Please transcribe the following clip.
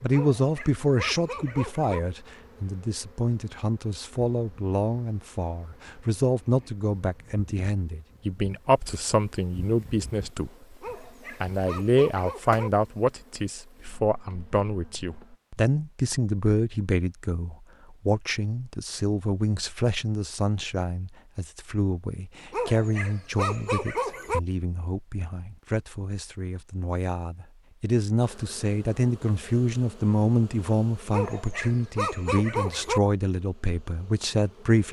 But he was off before a shot could be fired, and the disappointed hunters followed long and far, resolved not to go back empty-handed. You've been up to something you know business to, and I lay I'll find out what it is before I'm done with you. Then, kissing the bird, he bade it go, watching the silver wings flash in the sunshine as it flew away, carrying joy with it and leaving hope behind. Dreadful history of the Noyade. It is enough to say that in the confusion of the moment Yvonne found opportunity to read and destroy the little paper, which said briefly,